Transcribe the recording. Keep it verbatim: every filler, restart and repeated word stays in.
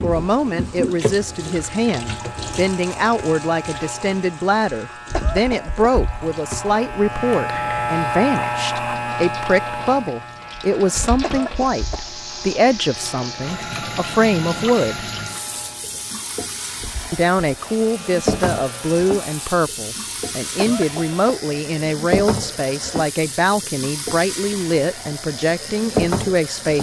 For a moment, it resisted his hand, bending outward like a distended bladder. Then it broke with a slight report and vanished. A pricked bubble. It was something white, the edge of something, a frame of wood. Down a cool vista of blue and purple, and ended remotely in a railed space like a balcony brightly lit and projecting into a space